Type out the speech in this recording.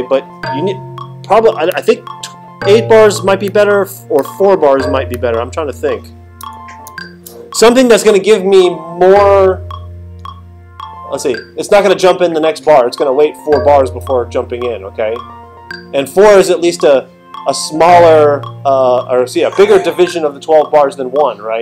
but you need probably, I think 8 bars might be better, or 4 bars might be better. I'm trying to think. Something that's going to give me more. Let's see. It's not going to jump in the next bar. It's going to wait 4 bars before jumping in. Okay, and 4 is at least a smaller, a bigger division of the 12 bars than 1, right?